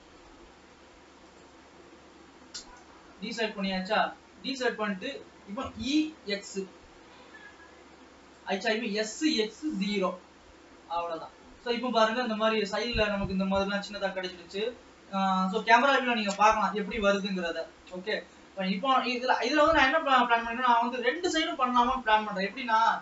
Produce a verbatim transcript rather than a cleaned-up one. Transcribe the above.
d select பண்ணியாச்சா d select பண்ணிட்டு இப்போ ex ஐச்சா இப்போ sx zero அவ்வளவுதான் சோ இப்போ பாருங்க இந்த மாதிரி சைடுல நமக்கு இந்த மாதிரிலாம் சின்னதா கிடைச்சிடுச்சு சோ கேமரா வியூல நீங்க பார்க்கலாம் எப்படி வருதுங்கறத ஓகே இப்போ இதுல இதுல வந்து நான் என்ன பிளான் பண்றேன்னா நான் வந்து ரெண்டு சைடும் பண்ணலாமா பிளான் பண்றேன் எப்படினா